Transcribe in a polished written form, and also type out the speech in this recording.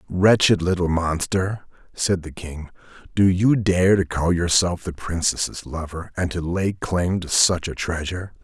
"Wretched little monster," said the king, "do you dare to call yourself the princess's lover and to lay claim to such a treasure?